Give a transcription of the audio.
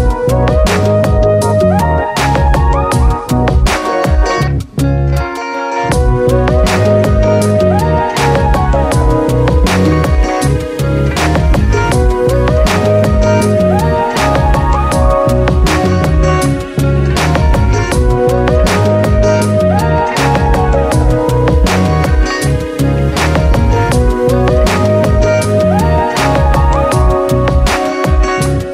(no speech)